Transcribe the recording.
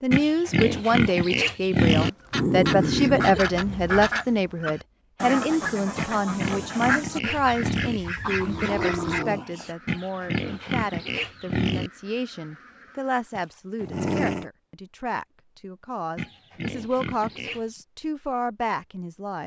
The news, which one day reached Gabriel, that Bathsheba Everton had left the neighbourhood, had an influence upon him which might have surprised any who had ever suspected that the more emphatic the renunciation, the less absolute its character. To detract to a cause, Mrs. Wilcox was too far back in his life.